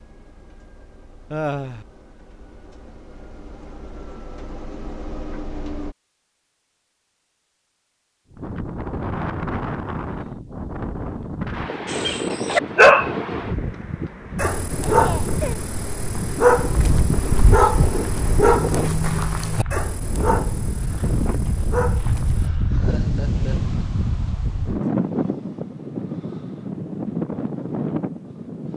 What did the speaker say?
(no speech)